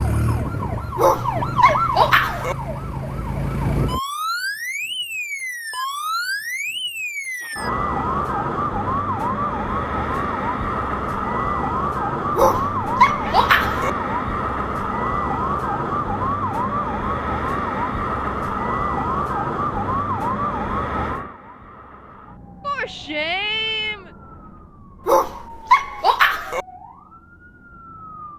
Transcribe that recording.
Shame!